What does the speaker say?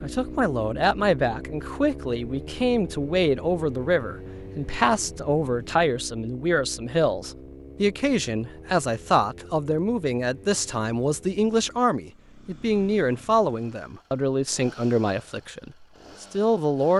I took my load at my back, and quickly we came to wade over the river and passed over tiresome and wearisome hills. The occasion, as I thought, of their moving at this time was the English army, it being near and following them, utterly sink under my affliction. Still the Lord